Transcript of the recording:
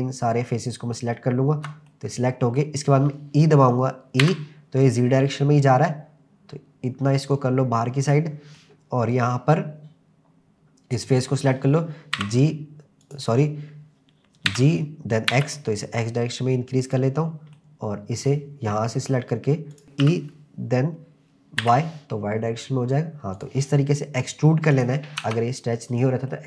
इन सारे फेसेस को मैं सिलेक्ट कर लूँगा, तो सिलेक्ट हो गए। इसके बाद मैं ई दबाऊँगा, ई, तो ये जी डायरेक्शन में ही जा रहा है, तो इतना इसको कर लो बाहर की साइड, और यहाँ पर इस फेस को सिलेक्ट कर लो, जी देन एक्स, तो इसे एक्स डायरेक्शन में इंक्रीज़ कर लेता हूँ, और इसे यहाँ से सिलेक्ट करके ई देन वाई, तो वाई डायरेक्शन में हो जाएगा। हाँ, तो इस तरीके से एक्सट्रूड कर लेना है। अगर ये स्ट्रेच नहीं हो रहा था तो